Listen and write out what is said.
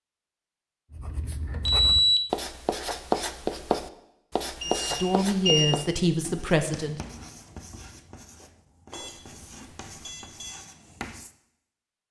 Stormy years that he was the president.